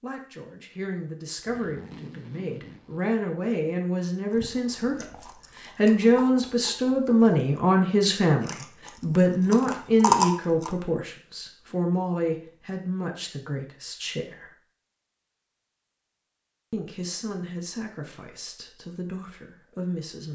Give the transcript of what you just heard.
Black George, hearing the discovery that had been made, ran away and was never since heard of, and Jones bestowed the money on his family, but not in equal proportions, for Molly had much the greatest share. I think his son had sacrificed to the daughter of Mrs.